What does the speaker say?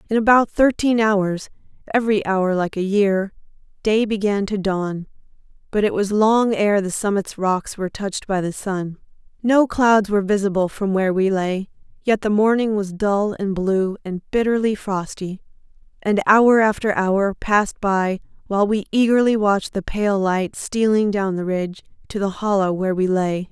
In about 13 hours, every hour like a year, day began to dawn, but it was long ere the summit's rocks were touched by the sun. No clouds were visible from where we lay, yet the morning was dull and blue and bitterly frosty, and hour after hour passed by while we eagerly watched the pale light stealing down the ridge to the hollow where we lay.